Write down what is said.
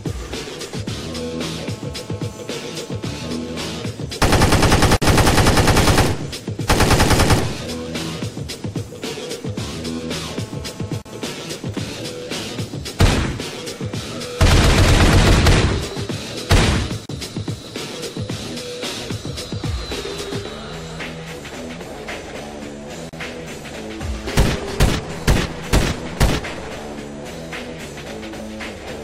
(no speech)